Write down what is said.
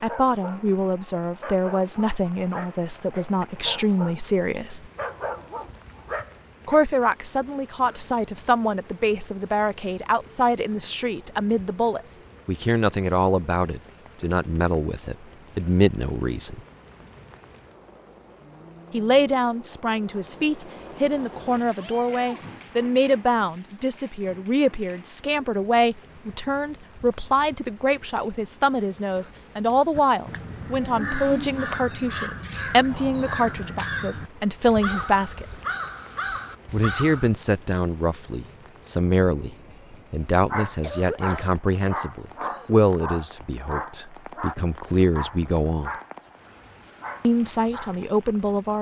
At bottom, we will observe there was nothing in all this that was not extremely serious. Courfeyrac suddenly caught sight of someone at the base of the barricade outside in the street amid the bullets. We care nothing at all about it. Do not meddle with it. Admit no reason. He lay down, sprang to his feet, hid in the corner of a doorway, then made a bound, disappeared, reappeared, scampered away, returned, replied to the grape shot with his thumb at his nose, and all the while went on pillaging the cartouches, emptying the cartridge boxes, and filling his basket. What has here been set down roughly, summarily, and doubtless as yet incomprehensibly, will, it is to be hoped, become clear as we go on. In sight on the open boulevard,